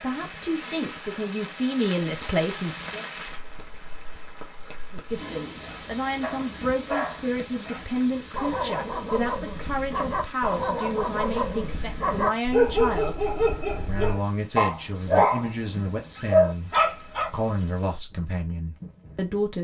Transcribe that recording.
Perhaps you think because you see me in this place and assistance that I am some broken-spirited, dependent creature without the courage or power to do what I may think best for my own child. Ran along its edge over the images in the wet sand, calling their lost companion. The daughters